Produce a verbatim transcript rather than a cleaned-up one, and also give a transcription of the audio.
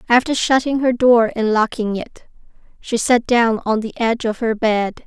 After shutting her door and locking it, she sat down on the edge of her bed